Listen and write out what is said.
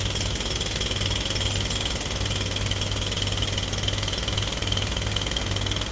(no speech)